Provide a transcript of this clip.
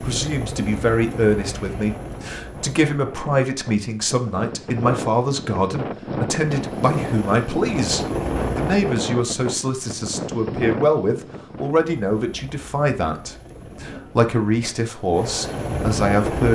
presumes to be very earnest with me, to give him a private meeting some night in my father's garden, attended by whom I please. The neighbours you are so solicitous to appear well with already know that you defy that. Like a restiff horse, as I have heard